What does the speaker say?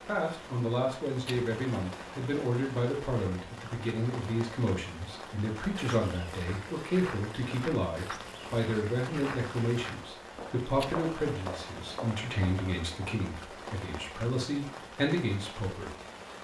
passed on the last Wednesday of every month, had been ordered by the Parliament at the beginning of these commotions, and their preachers on that day were careful to keep alive, by their vehement declamations, the popular prejudices entertained against the king, against prelacy, and against popery.